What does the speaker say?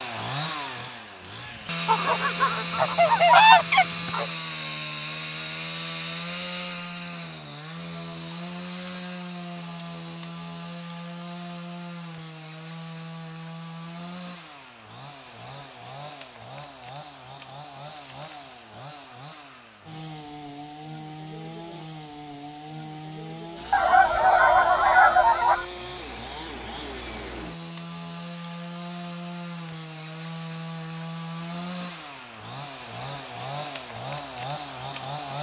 (no speech)